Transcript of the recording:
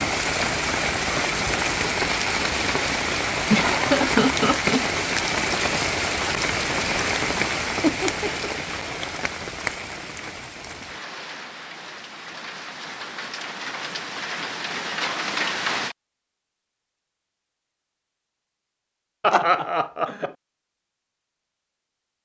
(no speech)